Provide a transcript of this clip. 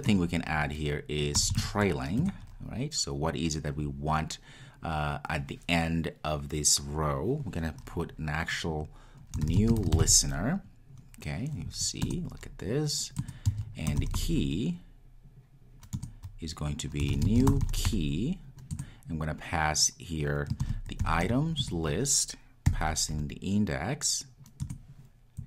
thing we can add here is trailing, right? So what is it that we want at the end of this row? We're gonna put an actual new listener. Okay, you see, look at this, and the key is going to be new key. I'm going to pass here the items list, passing the index,